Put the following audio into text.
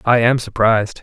I am surprised.